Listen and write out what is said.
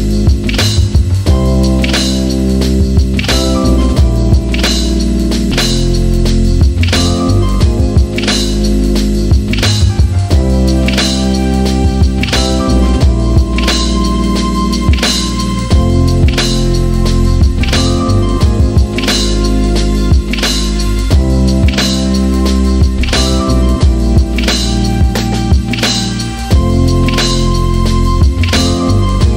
(no speech)